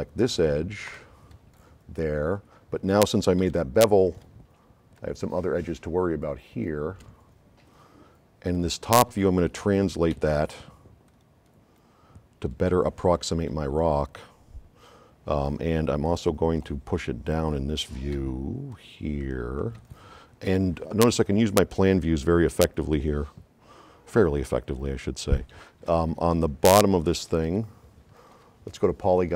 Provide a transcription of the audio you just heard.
like this edge there, but now since I made that bevel, I have some other edges to worry about here. And this top view, I'm going to translate that to better approximate my rock. And I'm also going to push it down in this view here. And notice I can use my plan views very effectively here. Fairly effectively, I should say. On the bottom of this thing, let's go to polygon.